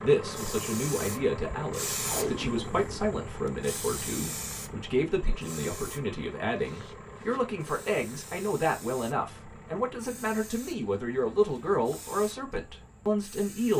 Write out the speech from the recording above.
This was such a new idea to Alice that she was quite silent for a minute or two, which gave the pigeon the opportunity of adding, "You're looking for eggs, I know that well enough. And what does it matter to me whether you're a little girl or a serpent?" Balanced an eel